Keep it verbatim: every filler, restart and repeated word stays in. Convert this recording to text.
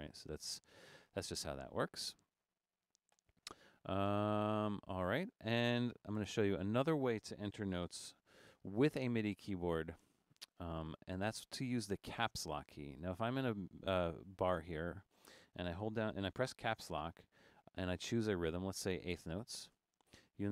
right? So that's that's just how that works. Um, all right, and I'm going to show you another way to enter notes with a MIDI keyboard, um, and that's to use the caps lock key. Now, if I'm in a uh, bar here, and I hold down and I press caps lock, and I choose a rhythm, let's say eighth notes,